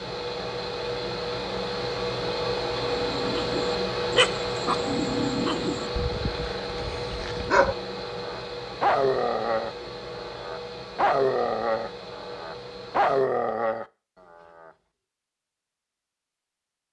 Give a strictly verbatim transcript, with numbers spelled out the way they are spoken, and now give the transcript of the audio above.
(no speech)